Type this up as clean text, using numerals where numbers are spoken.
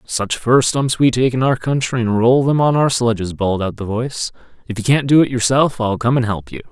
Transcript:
"Such fur stumps we take in our country and roll them on our sledges," bawled out the voice. "If you can't do it yourself, I'll come and help you."